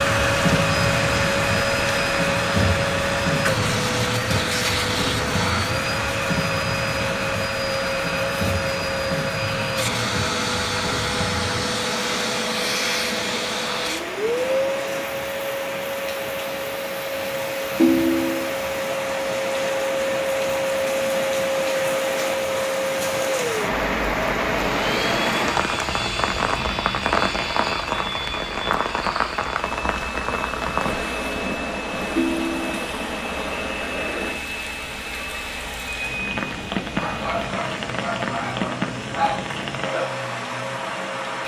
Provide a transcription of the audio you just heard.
(no speech)